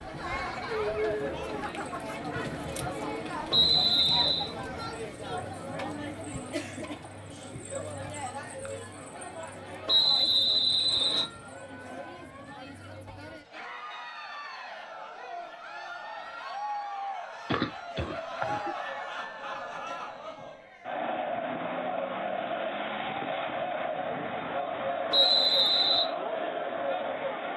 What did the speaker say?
(no speech)